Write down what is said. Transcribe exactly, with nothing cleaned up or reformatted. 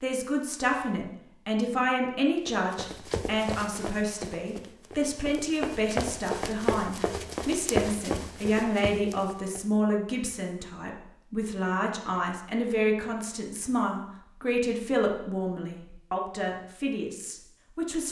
There's good stuff in it, and if I am any judge, and I'm supposed to be, there's plenty of better stuff behind. Miss Denison, a young lady of the smaller Gibson type, with large eyes and a very constant smile, greeted Philip warmly. Doctor Phidias, which was